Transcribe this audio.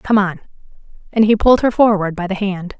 Come on." And he pulled her forward by the hand.